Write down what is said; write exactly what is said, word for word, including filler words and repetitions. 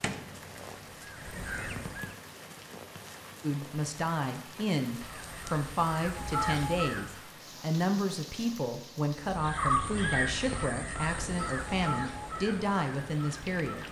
Food must die in from five to ten days, and numbers of people, when cut off from food by shipwreck, accident, or famine, did die within this period.